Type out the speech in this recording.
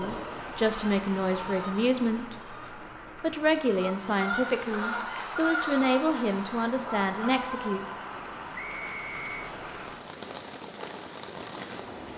just to make a noise for his amusement, but regularly and scientifically, so as to enable him to understand and execute.